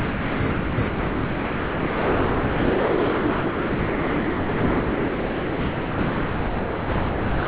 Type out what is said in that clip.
(no speech)